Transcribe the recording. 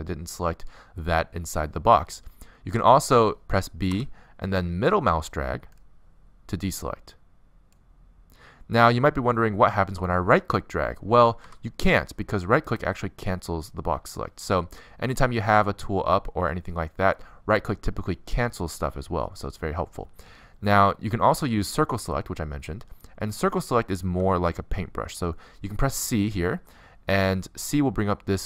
I didn't select that inside the box. You can also press B and then middle mouse drag to deselect. Now you might be wondering what happens when I right click drag. Well, you can't, because right click actually cancels the box select. So anytime you have a tool up or anything like that, right click typically cancels stuff as well, so it's very helpful. Now you can also use circle select, which I mentioned, and circle select is more like a paintbrush. So you can press C here, and C will bring up this